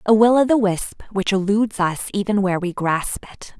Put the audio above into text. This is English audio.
A will-o'-the-wisp which eludes us even where we grasp it.